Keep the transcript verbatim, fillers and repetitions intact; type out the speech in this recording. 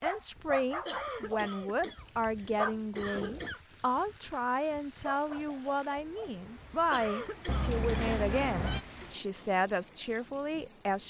In spring, when woods are getting green, I'll try and tell you what I mean. Bye, till we meet again, she said as cheerfully as